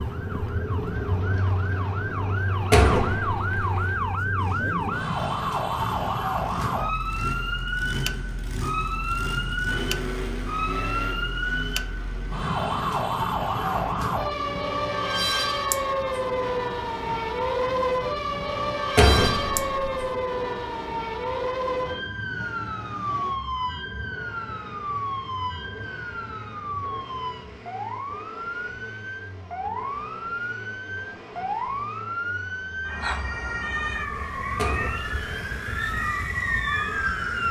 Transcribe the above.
(no speech)